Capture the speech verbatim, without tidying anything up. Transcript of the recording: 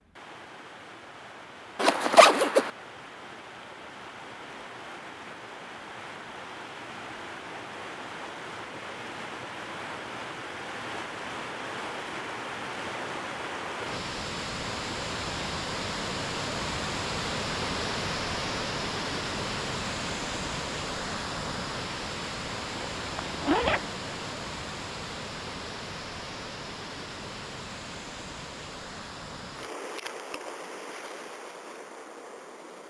(no speech)